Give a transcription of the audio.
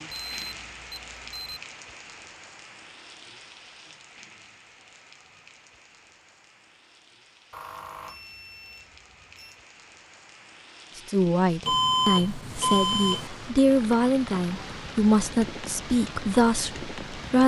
It's too wide. Time, said he, "Dear Valentine, you must not speak thus.